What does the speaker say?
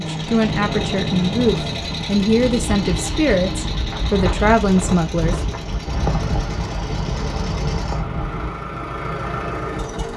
through an aperture in the roof and hear the scent of spirits for the traveling smugglers.